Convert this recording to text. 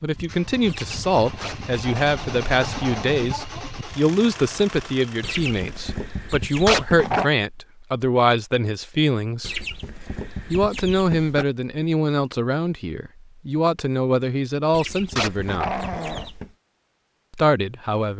But if you continue to sulk, as you have for the past few days, you'll lose the sympathy of your teammates. But you won't hurt Grant, otherwise than his feelings. You ought to know him better than anyone else around here. You ought to know whether he's at all sensitive or not. Started, however.